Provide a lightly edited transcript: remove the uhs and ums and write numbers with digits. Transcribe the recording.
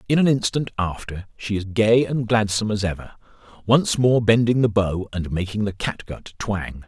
In an instant after, she is gay and gladsome as ever, once more bending the bow and making the catgut twang.